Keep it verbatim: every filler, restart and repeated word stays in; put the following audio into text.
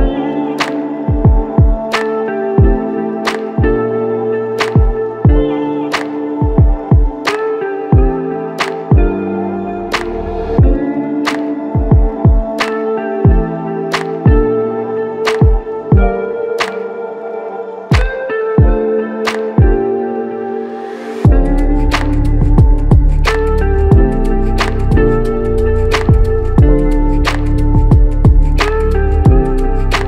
(no speech)